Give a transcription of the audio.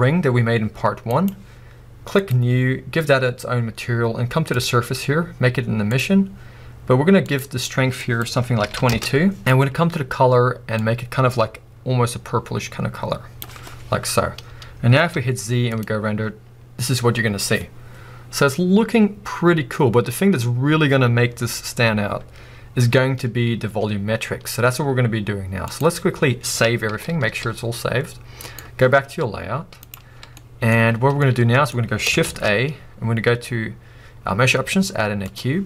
ring that we made in part 1. Click New, give that its own material, and come to the surface here, make it an emission. But we're going to give the strength here something like 22. And we're going to come to the color and make it kind of like almost a purplish kind of color, like so. And now if we hit Z and we go render, this is what you're going to see. So it's looking pretty cool, but the thing that's really going to make this stand out is going to be the volumetric. So that's what we're going to be doing now. So let's quickly save everything, make sure it's all saved. Go back to your layout. And what we're going to do now is we're going to go Shift A, and we're going to go to our mesh options, add in a cube.